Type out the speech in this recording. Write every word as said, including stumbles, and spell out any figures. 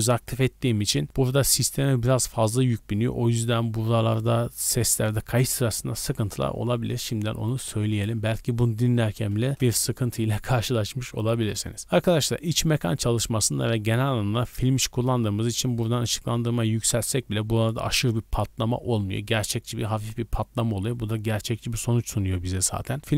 aktif ettiğim için burada sisteme biraz fazla yük biniyor. O yüzden buralarda seslerde kayıt sırasında sıkıntılar olabilir. Şimdiden onu söyleyelim. Belki bunu dinlerken bile bir sıkıntıyla karşılaşmış olabilirsiniz. Arkadaşlar iç mekan çalışmasında ve genel anlamda film içi kullandığımız için buradan ışıklandırma yükseltsek bile burada aşırı bir patlama olmuyor. Gerçekçi bir hafif bir patlama oluyor. Bu da gerçekçi bir sonuç sunuyor bize zaten. Film